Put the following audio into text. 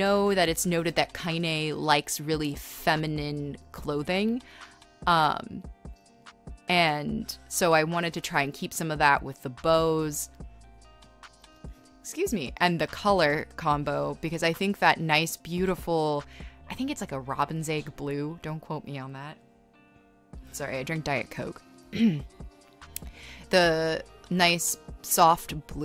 know that it's noted that Kaine likes really feminine clothing. And so I wanted to try and keep some of that with the bows, excuse me, and the color combo, because I think that nice, beautiful, I think it's like a robin's egg blue. Don't quote me on that. Sorry, I drink Diet Coke. The nice, soft blue